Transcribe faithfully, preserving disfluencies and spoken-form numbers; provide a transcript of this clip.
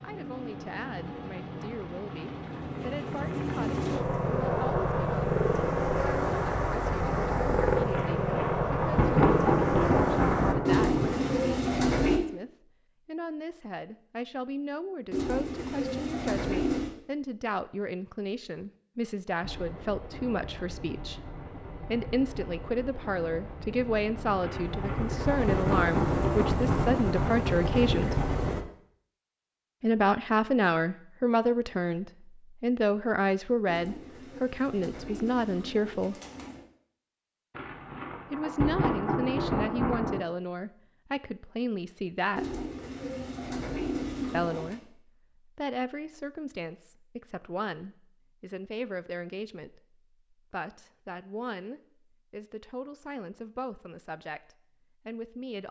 I have only to add, my dear Willoughby, that at Barton Cottage you will always be welcomed, though I will not press you to return immediately, because you have taken pledge, but that is between you and Goldsmith; and on this head I shall be no more disposed to question your judgment than to doubt your inclination." Missus Dashwood felt too much for speech, and instantly quitted the parlour to give way in solitude to the concern and alarm which this sudden departure occasioned. In about half an hour her mother returned, and though her eyes were red, her countenance was not uncheerful. "It was not inclination that he wanted, Elinor, I could plainly see that." "Elinor?" "That every circumstance, except one, is in favour of their engagement; but that one is the total silence of both on the subject, and with me it